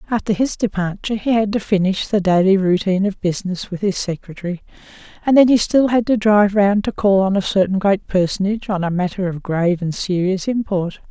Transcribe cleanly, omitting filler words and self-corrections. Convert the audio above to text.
After his departure, he had to finish the daily routine of business with his secretary, and then he still had to drive round to call on a certain great personage on a matter of grave and serious import.